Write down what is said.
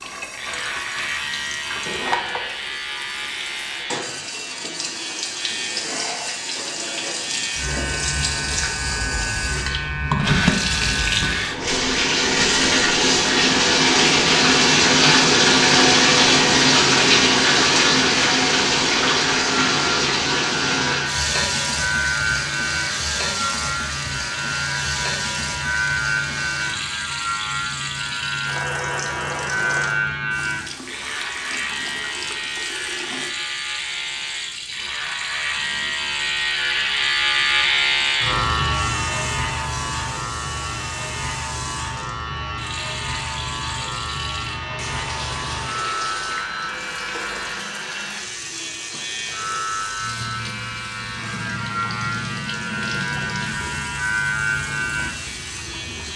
(no speech)